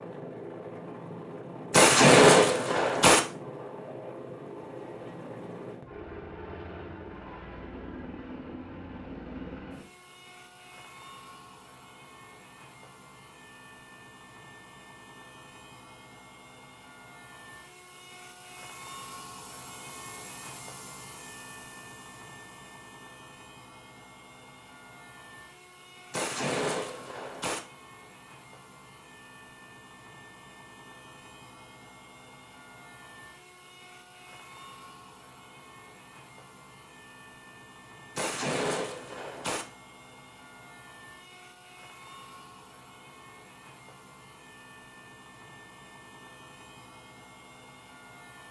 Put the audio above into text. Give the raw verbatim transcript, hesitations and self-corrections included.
(no speech)